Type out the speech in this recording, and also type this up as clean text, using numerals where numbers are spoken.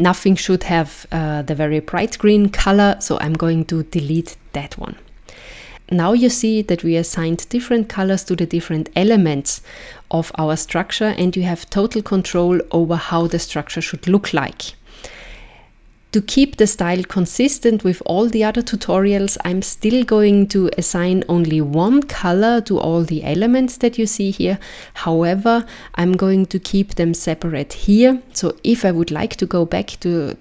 nothing should have the very bright green color, so I'm going to delete that one. Now you see that we assigned different colors to the different elements of our structure, and you have total control over how the structure should look like. To keep the style consistent with all the other tutorials, I'm still going to assign only one color to all the elements that you see here. However, I'm going to keep them separate here. So if I would like to go back to